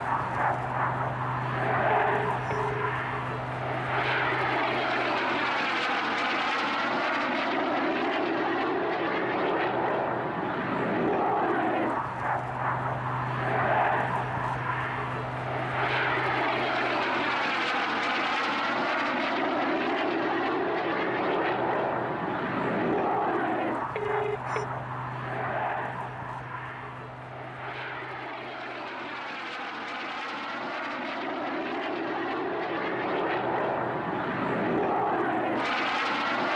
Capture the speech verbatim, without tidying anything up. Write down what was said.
(no speech)